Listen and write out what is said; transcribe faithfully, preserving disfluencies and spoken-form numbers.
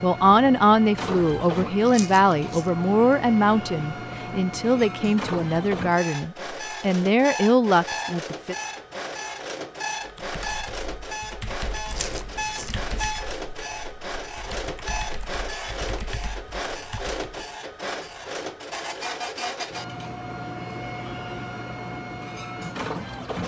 Well, on and on they flew, over hill and valley, over moor and mountain, until they came to another garden, and there ill luck would befit them.